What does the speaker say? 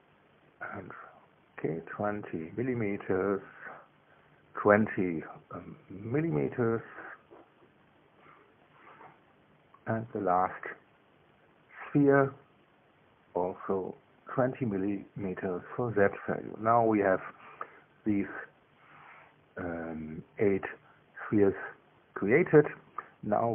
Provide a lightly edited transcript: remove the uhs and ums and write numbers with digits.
And okay, 20 millimeters, 20 millimeters, and the last sphere also 20 millimeters for that value. Now we have these 8 spheres created. Now